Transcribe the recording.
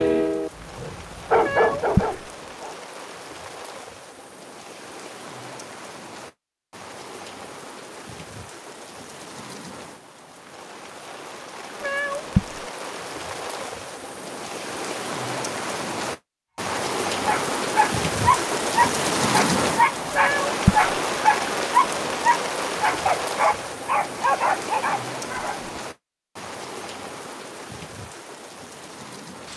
(no speech)